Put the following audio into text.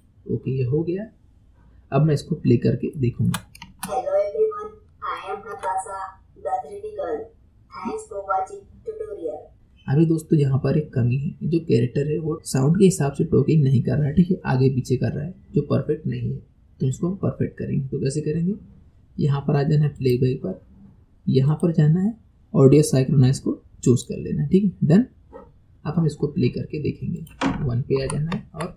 Okay, ये हो गया। अब मैं इसको प्ले करके देखूंगा। Hello everyone, I am Natasha the 3D girl. Thanks for watching tutorial. अभी दोस्तों यहाँ पर एक कमी है, जो कैरेक्टर है वो साउंड के हिसाब से टॉकिंग नहीं कर रहा है, ठीक है, आगे पीछे कर रहा है, जो परफेक्ट नहीं है। तो इसको हम परफेक्ट करेंगे। तो कैसे करेंगे, यहाँ पर आ जाना है प्लेबैक पर, यहाँ पर जाना है ऑडियो साइक्रोनाइज को चूज कर लेना है, ठीक है, डन। अब हम इसको प्ले करके देखेंगे। 1 पे आ जाना है और